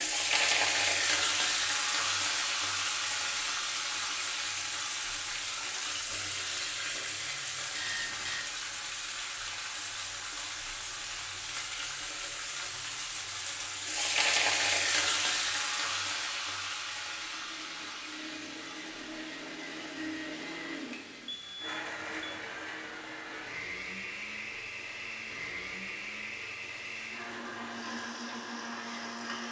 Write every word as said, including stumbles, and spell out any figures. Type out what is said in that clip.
(no speech)